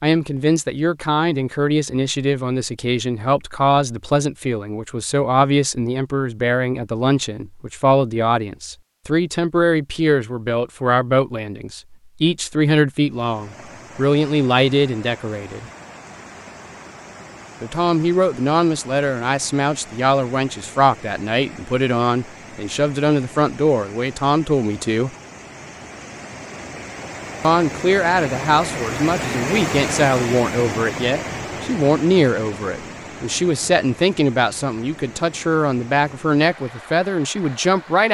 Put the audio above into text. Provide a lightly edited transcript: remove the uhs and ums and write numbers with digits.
I am convinced that your kind and courteous initiative on this occasion helped cause the pleasant feeling which was so obvious in the Emperor's bearing at the luncheon which followed the audience. 3 temporary piers were built for our boat landings, each 300 feet long, brilliantly lighted and decorated. So Tom, he wrote the anonymous letter, and I smouched the yaller wench's frock that night and put it on and shoved it under the front door the way Tom told me to. Gone clear out of the house for as much as a week. Aunt Sally warn't over it yet. She warn't near over it. When she was setting thinking about something, you could touch her on the back of her neck with a feather and she would jump right